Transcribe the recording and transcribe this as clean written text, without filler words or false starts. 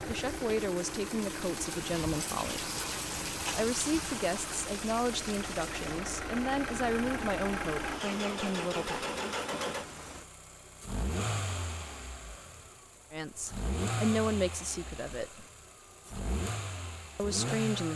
The chef-waiter was taking the coats of the gentlemen callers. I received the guests, acknowledged the introductions, and then, as I removed my own coat, they handed him the little package. And no one makes a secret of it. I was strange in the